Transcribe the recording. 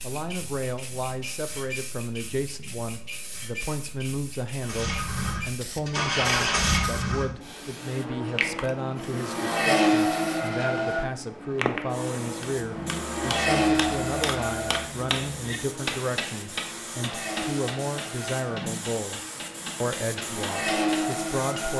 A line of rail lies separated from an adjacent one. The pointsman moves a handle, and the foaming giant that would, it may be, have sped on to his destruction, and that of the passive crew who follow in his rear, is shunted to another line running in a different direction, and to a more desirable bowl, or edge wall. Its broad